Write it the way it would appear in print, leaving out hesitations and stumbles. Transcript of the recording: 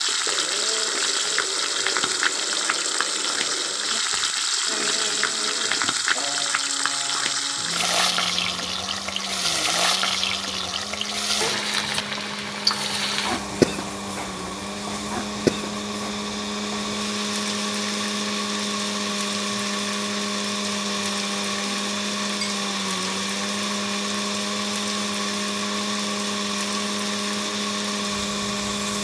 (no speech)